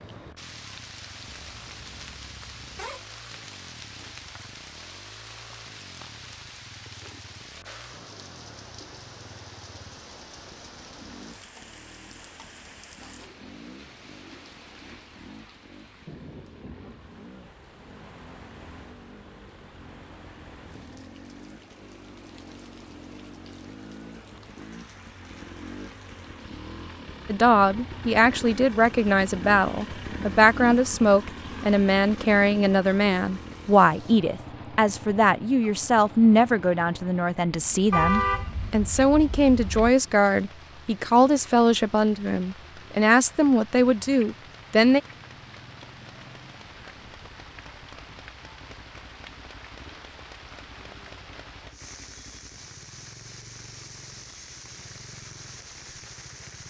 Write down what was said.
The dog, he actually did recognize a battle, a background of smoke, and a man carrying another man. Why, Edith, as for that, you yourself never go down to the North End to see them. And so when he came to Joyous Gard, he called his fellowship unto him, and asked them what they would do. Then they